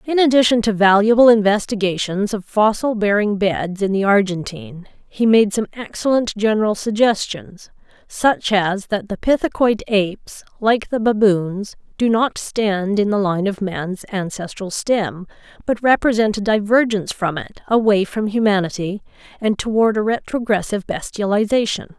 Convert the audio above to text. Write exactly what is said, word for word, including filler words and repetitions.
In addition to valuable investigations of fossil-bearing beds in the Argentine, he made some excellent general suggestions, such as that the pithecoid apes, like the baboons, do not stand in the line of man's ancestral stem, but represent a divergence from it, away from humanity, and toward a retrogressive bestialization.